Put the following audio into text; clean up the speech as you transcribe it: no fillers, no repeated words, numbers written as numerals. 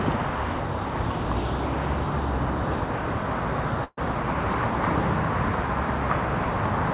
(no speech)